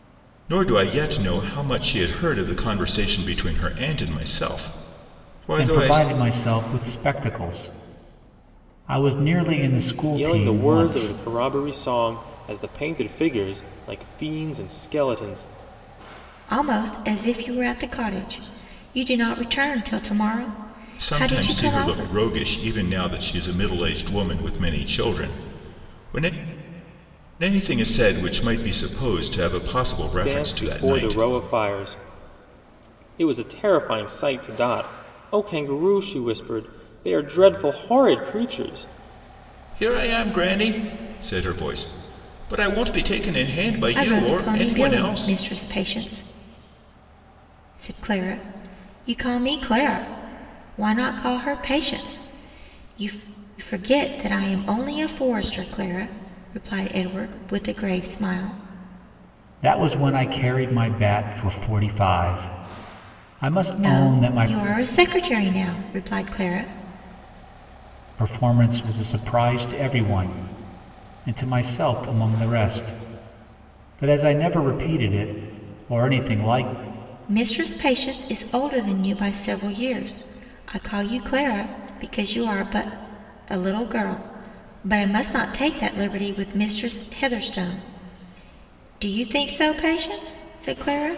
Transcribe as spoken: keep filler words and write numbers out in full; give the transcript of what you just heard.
Nor do I yet know how much she had heard of the conversation between her aunt and myself. For and provided I myself with spectacles. I was nearly in the school Yelling team the words once. of the corroboree song as the painted figures, like fiends and skeletons. Almost as if you were at the cottage. You do not return till tomorrow? Sometimes How did you see her look roguish even now that she is a middle-aged woman with many children. When it, anything is said which might be supposed to have a possible reference to that night. Before the row of fires. It was a terrifying sight to Dot. "Oh, kangaroo," she whispered, "they are dreadful, horrid creatures." "Here I am, Granny," said her voice. "But I won't be taken in hand by I you or anyone Billy, else." "Mistress Patience," said Clara. "You call me Clara. Why not call her Patience?" You, f you forget that I am only a forester, Clara," replied Edward with a grave smile. "That was when I carried my bat for forty-five. I must no, own that my... you are a secretary now," replied Clara. Performance was a surprise to everyone, and to myself among the rest. But as I never repeated it, or anything like it... "Mistress Patience is older than you by several years. I call you Clara because you are but a little girl, but I must not take that liberty with Mistress Heatherstone." "Do you think so, Patience?" said Clara.